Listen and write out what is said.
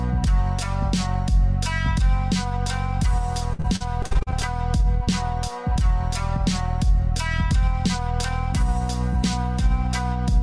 (no speech)